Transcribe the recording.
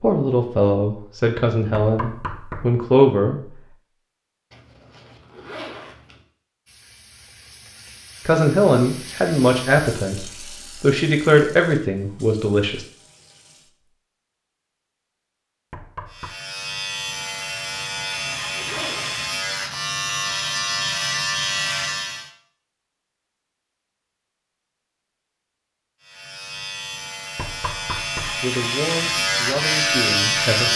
"Poor little fellow," said Cousin Helen, when Clover... Cousin Helen hadn't much appetite, though she declared everything was delicious. With a warm, loving feeling at her